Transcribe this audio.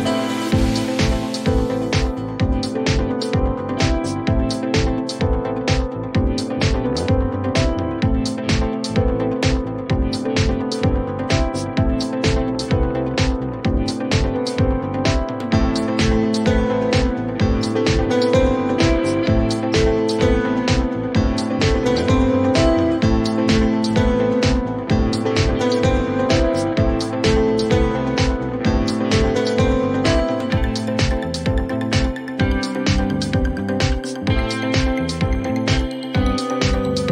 (no speech)